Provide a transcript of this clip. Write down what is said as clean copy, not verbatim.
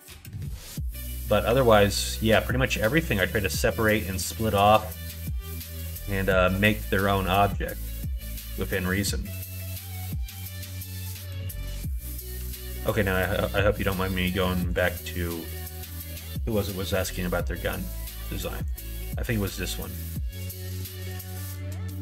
But otherwise, yeah, pretty much everything I try to separate and split off and make their own object within reason. Okay, now I hope you don't mind me going back to who was asking about their gun design. I think it was this one.